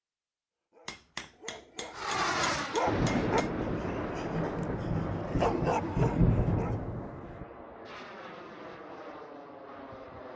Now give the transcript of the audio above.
(no speech)